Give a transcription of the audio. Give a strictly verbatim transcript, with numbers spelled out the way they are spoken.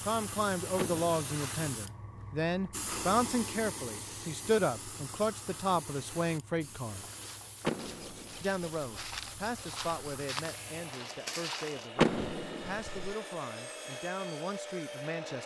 Tom climbed over the logs in the tender. Then, bouncing carefully, he stood up and clutched the top of the swaying freight car. Down the road, past the spot where they had met Andrews that first day of the week, past the Little Fly, and down the one street of Manchester.